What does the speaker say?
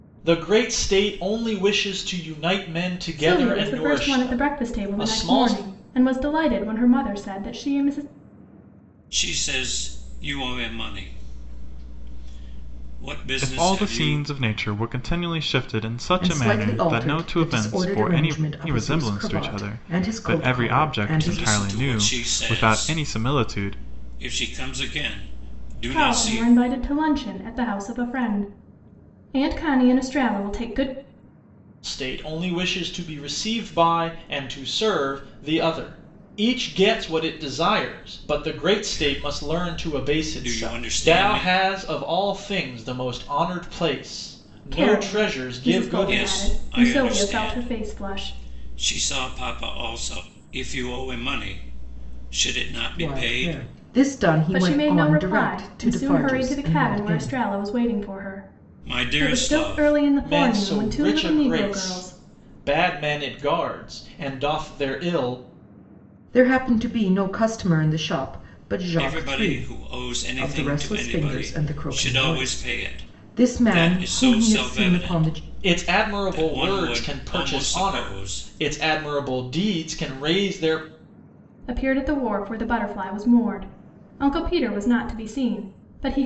The great state only wishes to unite men together Sylvia and nourish them. Sylvia was the first one at the breakfast table the next morning, and was delighted when her mother said that she and Mrs. She says you owe him money. What business? If all the scenes of nature were continually shifted in such a manner that no two events bore any resemblance to each other, but every object was entirely new, without any similitude. If she comes again, do not see her. We're invited to luncheon at the house of a friend. Aunt Connie and Estrella will take good. State only wishes to be received by and to serve the other. Each gets what it desires, but the great state must learn to abase itself. Do you understand? Tao has of all things the most honored place. No treasures give good. Yes, I understand. Sylvia felt her face flush. She saw Papa also. If you owe him money, should it not be paid? Yeah. This done, he went on direct to soon hurried to the cabin where Estrella was waiting for her. My dearest love, it was still early in the forenoon when two little Negro girls, bad men it guards, and doth their ill. There happened to be no customer in the shop, but Jacques Everybody who owes anything to anybody and the should always pay it. This man, that is so self-evident. Its admirable words can purchase honor. Its admirable deeds can raise their... Appeared at the wharf where the Butterfly was moored. Uncle Peter was not to be seen, but he